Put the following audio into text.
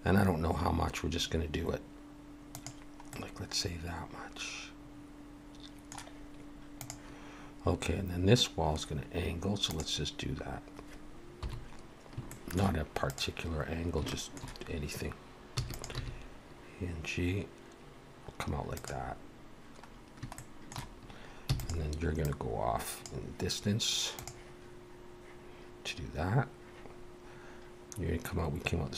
And I don't know how much, we're just going to do it. Like, let's say that much. Okay, and then this wall is going to angle, so let's just do that. Not a particular angle, just anything. ENG will come out like that. And then you're going to go off in distance to do that. You're going to come out, we came out the